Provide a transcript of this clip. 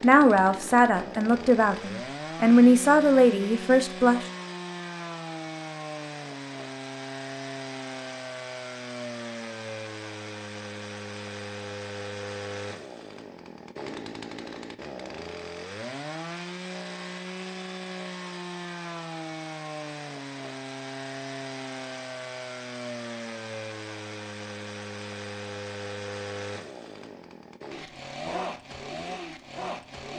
Now Ralph sat up and looked about him, and when he saw the lady he first blushed.